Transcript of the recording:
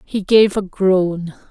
He gave a groan.